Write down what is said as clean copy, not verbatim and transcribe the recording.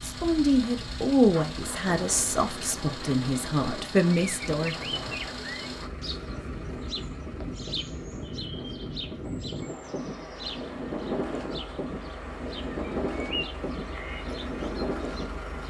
Spondy had always had a soft spot in his heart for Miss Dorothy.